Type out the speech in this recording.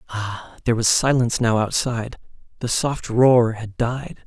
There was silence now outside. The soft roar had died.